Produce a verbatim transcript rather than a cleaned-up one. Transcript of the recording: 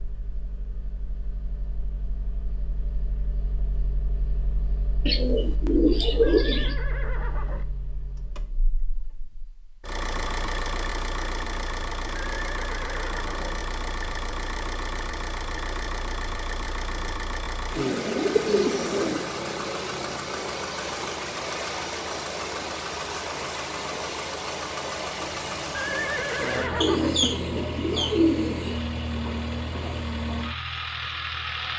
(no speech)